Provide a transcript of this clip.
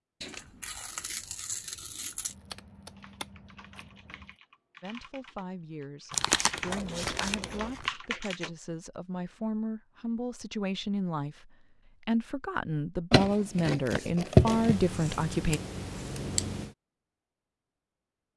Eventful 5 years, during which I have dropped the prejudices of my former humble situation in life and forgotten the bellows mender in far different occupations.